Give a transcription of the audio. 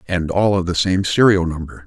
and all of the same serial number.